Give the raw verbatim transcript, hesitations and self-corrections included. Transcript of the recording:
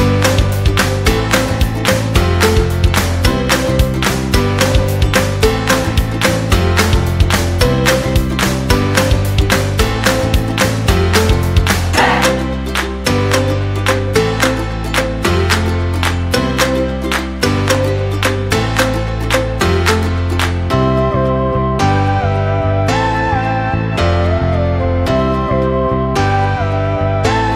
(no speech)